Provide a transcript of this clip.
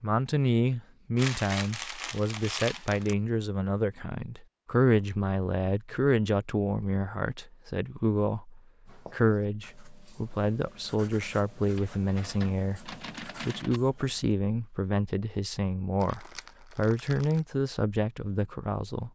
Montoni, meantime, was beset by dangers of another kind. "Courage, my lad, courage ought to warm your heart," said Ugo. "Courage," replied the soldier sharply, with a menacing air, which Ugo, perceiving, prevented his saying more, by returning to the subject of the carousal.